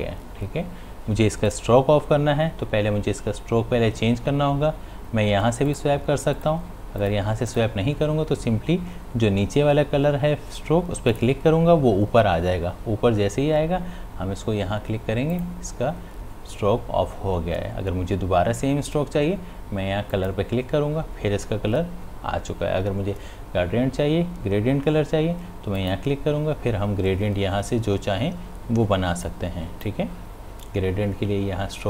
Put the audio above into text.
है, ठीक है। मुझे इसका स्ट्रोक ऑफ करना है तो पहले मुझे इसका स्ट्रोक पहले चेंज करना होगा। मैं यहाँ से भी स्वैप कर सकता हूँ। अगर यहाँ से स्वैप नहीं करूँगा तो सिंपली जो नीचे वाला कलर है स्ट्रोक उस पर क्लिक करूँगा, वो ऊपर आ जाएगा। ऊपर जैसे ही आएगा हम इसको यहाँ क्लिक करेंगे, इसका स्ट्रोक ऑफ हो गया है। अगर मुझे दोबारा सेम स्ट्रोक चाहिए मैं यहाँ कलर पे क्लिक करूँगा, फिर इसका कलर आ चुका है। अगर मुझे ग्रेडियंट चाहिए, ग्रेडियंट कलर चाहिए तो मैं यहाँ क्लिक करूँगा, फिर हम ग्रेडियंट यहाँ से जो चाहें वो बना सकते हैं, ठीक है। ग्रेडियंट के लिए यहाँ स्ट्रोक